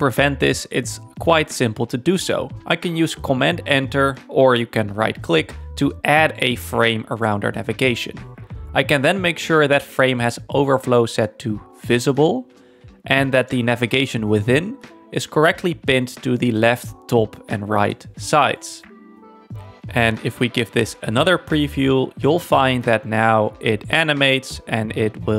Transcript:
prevent this, it's quite simple to do so. I can use Command Enter, or you can right click to add a frame around our navigation. I can then make sure that frame has overflow set to visible and that the navigation within is correctly pinned to the left, top and right sides. And if we give this another preview, you'll find that now it animates and it will